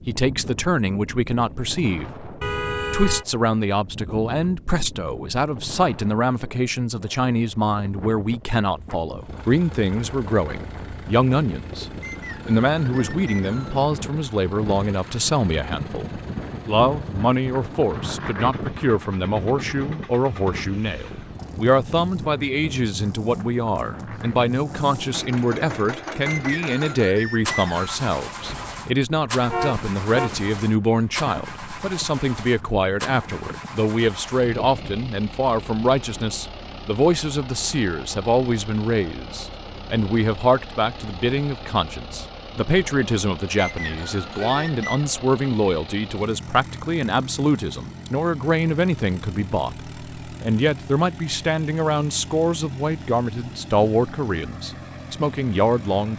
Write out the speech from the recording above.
He takes the turning which we cannot perceive, twists around the obstacle, and presto, is out of sight in the ramifications of the Chinese mind where we cannot follow. Green things were growing, young onions, and the man who was weeding them paused from his labor long enough to sell me a handful. Love, money, or force could not procure from them a horseshoe or a horseshoe nail. We are thumbed by the ages into what we are, and by no conscious inward effort can we in a day rethumb ourselves. It is not wrapped up in the heredity of the newborn child, but is something to be acquired afterward. Though we have strayed often and far from righteousness, the voices of the seers have always been raised, and we have harked back to the bidding of conscience. The patriotism of the Japanese is blind and unswerving loyalty to what is practically an absolutism, nor a grain of anything could be bought. And yet there might be standing around scores of white-garmented, stalwart Koreans, smoking yard-long